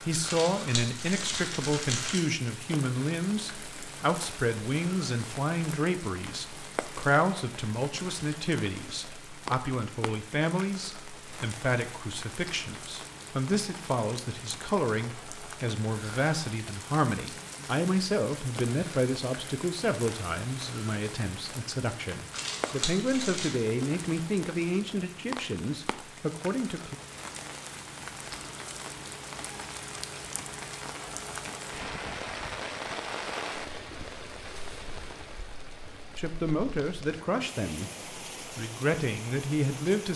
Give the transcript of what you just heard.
He saw in an inextricable confusion of human limbs, outspread wings and flying draperies, crowds of tumultuous nativities, opulent holy families, emphatic crucifixions. From this it follows that his coloring has more vivacity than harmony. I myself have been met by this obstacle several times in my attempts at seduction. The penguins of today make me think of the ancient Egyptians, according to... the motors that crushed them. Regretting that he had lived to